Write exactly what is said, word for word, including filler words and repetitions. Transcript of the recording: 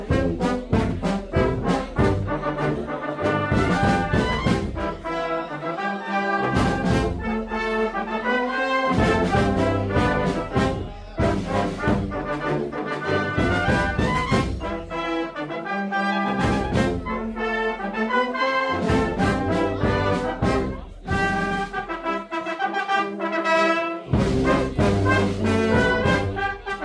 (no speech)